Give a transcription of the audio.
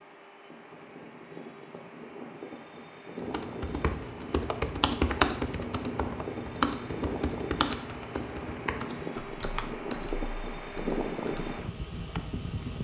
(no speech)